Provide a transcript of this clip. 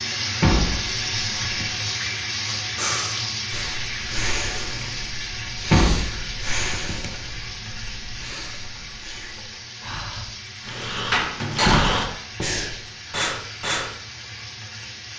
(no speech)